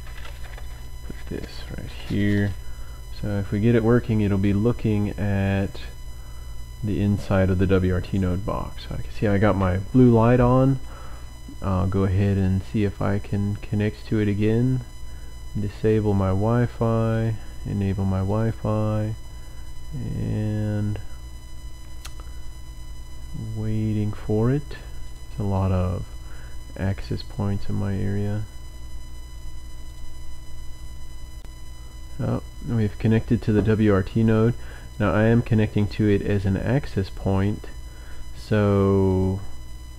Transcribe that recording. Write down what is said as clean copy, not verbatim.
put this right here. So if we get it working, it'll be looking at the inside of the WRT node box. So I can see I got my blue light on. I'll go ahead and see if I can connect to it again. Disable my Wi-Fi, enable my Wi-Fi, and waiting for it. There's a lot of access points in my area. Oh, we've connected to the WRT node. Now I am connecting to it as an access point, so